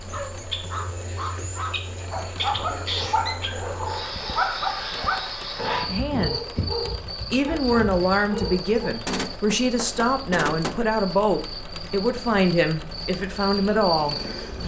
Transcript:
hand. Even were an alarm to be given, were she to stop now and put out a boat, it would find him, if it found him at all.